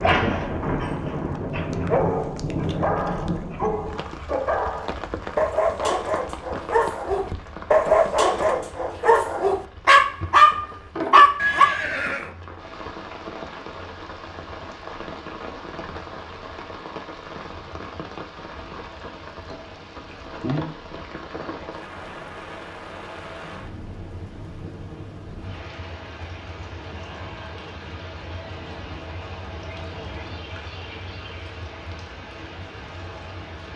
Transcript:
(no speech)